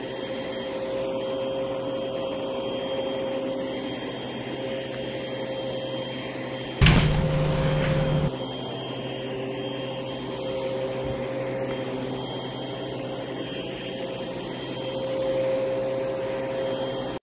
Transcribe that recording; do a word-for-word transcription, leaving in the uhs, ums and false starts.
(no speech)